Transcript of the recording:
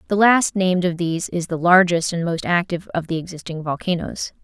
The last named of these is the largest and most active of the existing volcanoes.